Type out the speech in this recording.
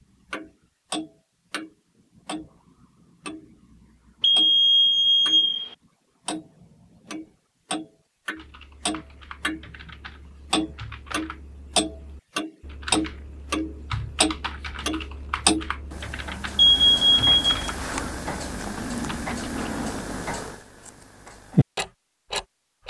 (no speech)